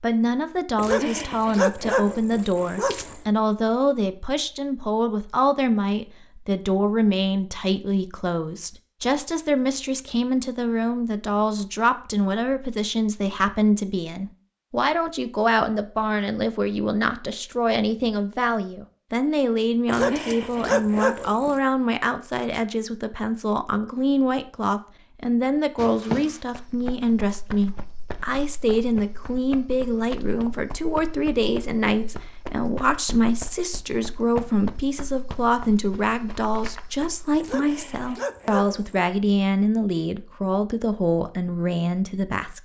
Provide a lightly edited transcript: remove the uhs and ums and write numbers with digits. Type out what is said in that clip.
but none of the dollies was tall enough to open the door, and although they pushed and pulled with all their might, the door remained tightly closed. Just as their mistress came into the room, the dolls dropped in whatever positions they happened to be in. "Why don't you go out in the barn and live where you will not destroy anything of value?" Then they laid me on a table and marked all around my outside edges with a pencil on clean white cloth, and then the girls restuffed me and dressed me. I stayed in the clean big light room for 2 or 3 days and nights and watched my sisters grow from pieces of cloth into rag dolls just like myself. Dolls with Raggedy Ann in the lead crawled through the hole and ran to the basket.